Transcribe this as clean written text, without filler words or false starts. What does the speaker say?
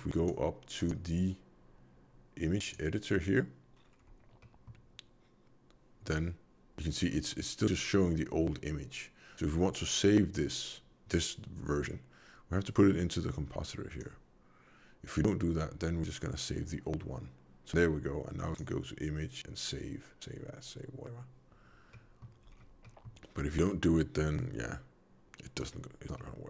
If we go up to the image editor here, then you can see it's still just showing the old image. So if we want to save this version, we have to put it into the compositor here. If we don't do that, then we're just going to save the old one. So there we go, and now we can go to image and save as, save whatever. But if you don't do it, then yeah, it's not going to work.